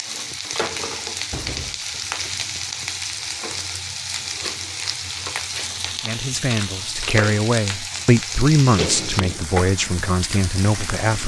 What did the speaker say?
and his Vandals to carry away. Wait 3 months to make the voyage from Constantinople to Africa.